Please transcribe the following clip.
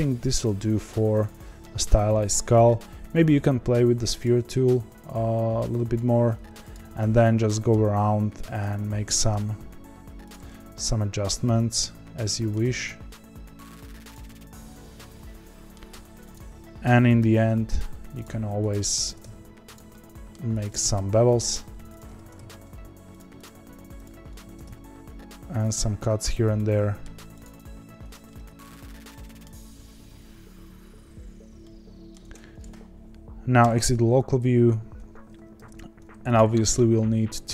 think this will do for a stylized skull. Maybe you can play with the sphere tool a little bit more and then just go around and make some adjustments as you wish. And in the end, you can always make some bevels and some cuts here and there. Now exit the local view, and obviously we'll need